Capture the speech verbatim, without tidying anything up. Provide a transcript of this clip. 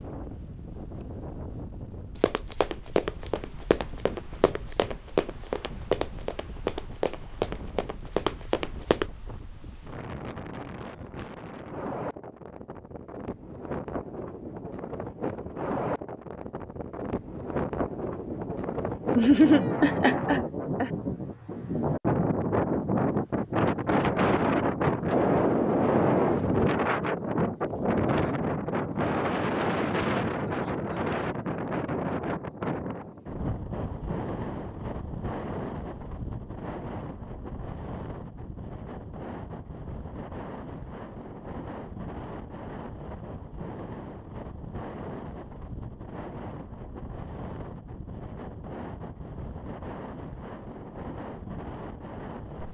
(no speech)